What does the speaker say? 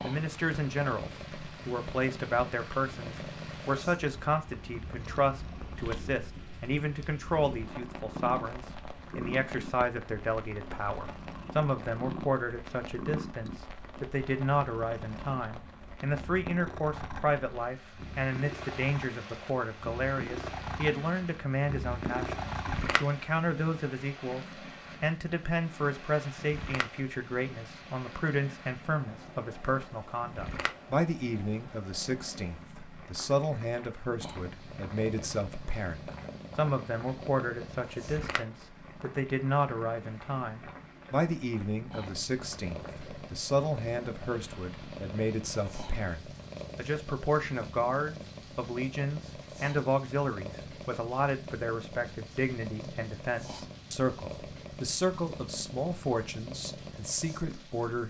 The ministers and generals, who were placed about their persons, were such as Constantine could trust to assist and even to control these youthful sovereigns in the exercise of their delegated power. Some of them were quartered at such a distance that they did not arrive in time. In the free intercourse of private life, and amidst the dangers of the court of Galerius, he had learned to command his own passions, to encounter those of his equals, and to depend for his present safety and future greatness on the prudence and firmness of his personal conduct. By the evening of the 16th, the subtle hand of Herstwood had made itself apparent. Some of them were quartered at such a distance that they did not arrive in time. By the evening of the 16th, the subtle hand of Herstwood had made itself apparent. A just proportion of guards, of legions, and of auxiliaries was allotted for their respective dignity and defense. Circle. The circle of small fortunes and secret order